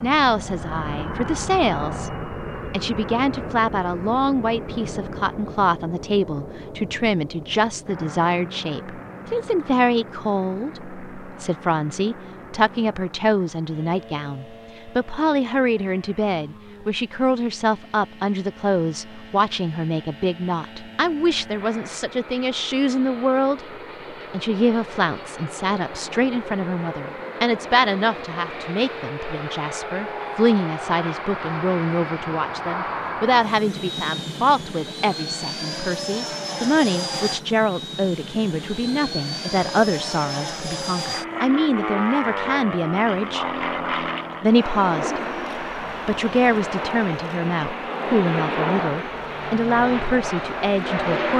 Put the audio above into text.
"Now," says I, "for the sails." And she began to flap out a long white piece of cotton cloth on the table to trim into just the desired shape. "It isn't very cold," said Phronsie, tucking up her toes under the nightgown. But Polly hurried her into bed, where she curled herself up under the clothes, watching her make a big knot. "I wish there wasn't such a thing as shoes in the world." And she gave a flounce and sat up straight in front of her mother. "And it's bad enough to have to make them," put in Jasper, flinging aside his book and rolling over to watch them, "without having to be found fault with every second, Percy." The money which Gerald owed at Cambridge would be nothing if that other sorrow could be conquered. "I mean that there never can be a marriage." Then he paused, but Tregear was determined to hear him out, cooling off a little, and allowing Percy to edge into a corner